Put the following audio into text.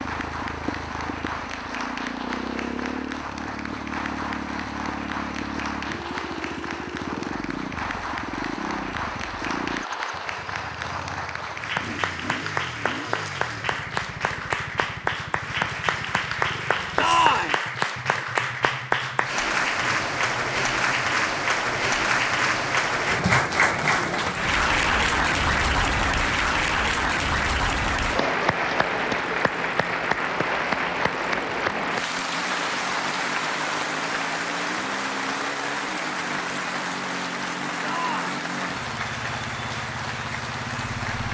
(no speech)